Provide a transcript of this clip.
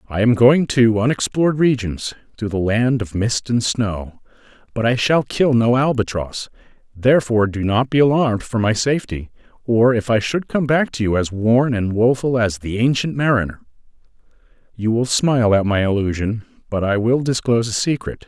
I am going to unexplored regions, through the land of mist and snow, but I shall kill no albatross. Therefore do not be alarmed for my safety, or if I should come back to you as worn and woeful as the Ancient Mariner. You will smile at my illusion, but I will disclose a secret.